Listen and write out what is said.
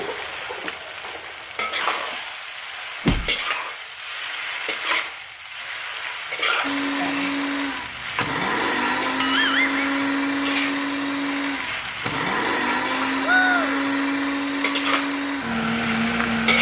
(no speech)